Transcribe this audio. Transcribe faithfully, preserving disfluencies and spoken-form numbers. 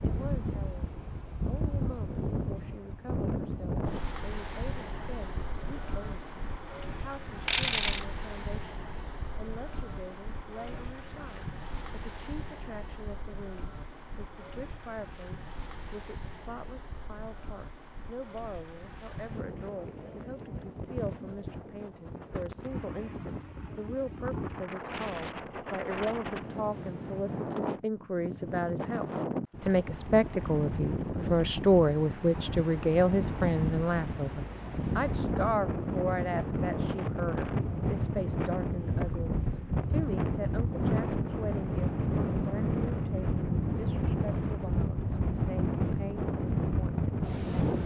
It was, however, only a moment before she recovered herself and was able to say with sweet earnestness: "The house was founded on their foundations, and lesser buildings lay on their sides; but the chief attraction of the room was the brick fireplace with its spotless tile part. No borrower, however adroit, could hope to conceal from Mr. Pantin for a single instant the real purpose of his call by irrelevant talk and solicitous inquiries about his health. To make a spectacle of you, for a story with which to regale his friends and laugh over. I'd starve before I'd ask that sheep herder." His face darkened uglily. Toomey set Uncle Jasper's wedding gift on the dining room table with disrespectful violence, saying with pain and disappointment.